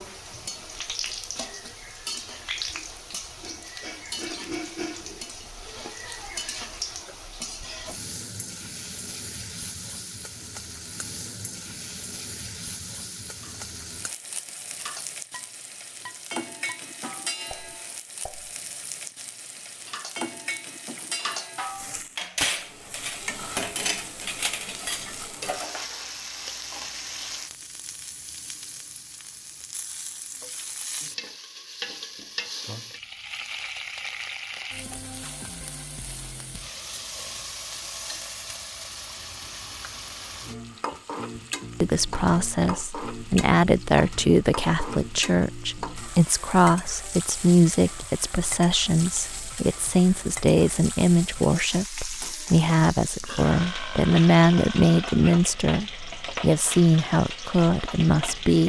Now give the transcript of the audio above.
This process and added thereto the Catholic Church, its cross, its music, its processions, its saints' days and image worship. We have, as it were, been the man that made the minster. We have seen how it could and must be.